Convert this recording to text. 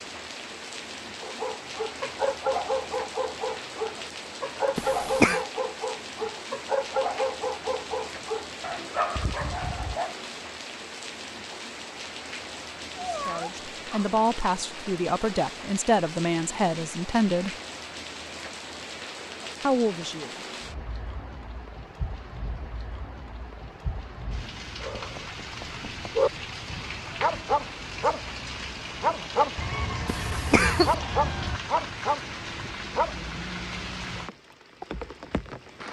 And the ball passed through the upper deck instead of the man's head as intended. How old is you?